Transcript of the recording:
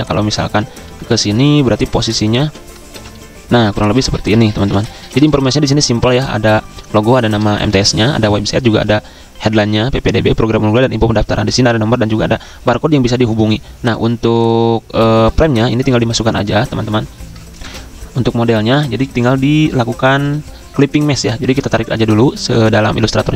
Kalau misalkan ke sini berarti posisinya, nah kurang lebih seperti ini teman-teman. Jadi informasinya di sini simple ya, ada logo, ada nama MTS-nya, ada website, juga ada headline-nya, PPDB, program unggulan, dan info pendaftaran. Di sini ada nomor dan juga ada barcode yang bisa dihubungi. Nah, untuk frame-nya ini tinggal dimasukkan aja, teman-teman. Untuk modelnya, jadi tinggal dilakukan clipping mesh ya. Jadi kita tarik aja dulu sedalam Illustrator.